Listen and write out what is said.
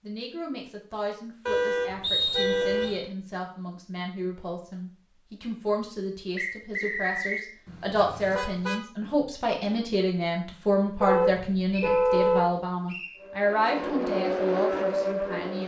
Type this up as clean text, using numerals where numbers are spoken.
the negro makes 1,000 fruitless efforts to insinuate himself amongst men who repulse him. He conforms to the taste of his oppressors, adopts their opinions, and hopes by imitating them to form a part of their community. State of Alabama. I arrived one day at the log house of a pioneer.